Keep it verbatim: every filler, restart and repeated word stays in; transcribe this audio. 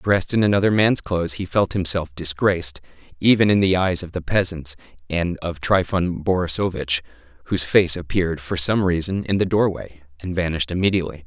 Dressed in another man's clothes, he felt himself disgraced, even in the eyes of the peasants and of Trifon Borisovich, whose face appeared for some reason in the doorway and vanished immediately.